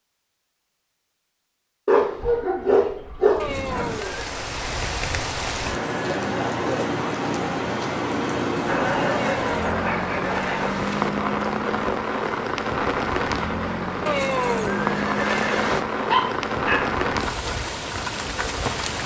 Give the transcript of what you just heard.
(no speech)